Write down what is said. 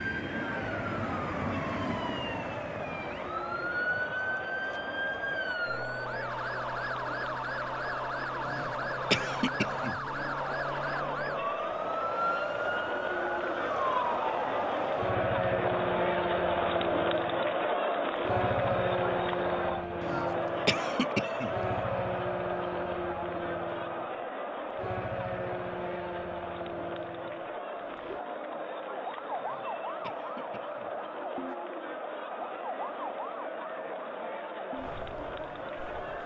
(no speech)